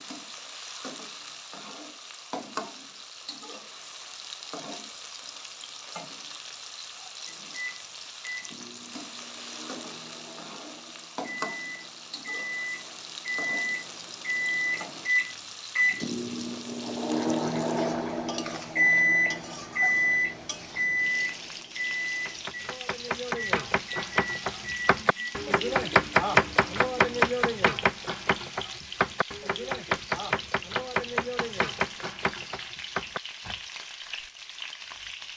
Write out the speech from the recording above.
(no speech)